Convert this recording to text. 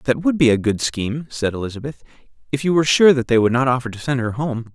"That would be a good scheme," said Elizabeth, "if you were sure that they would not offer to send her home."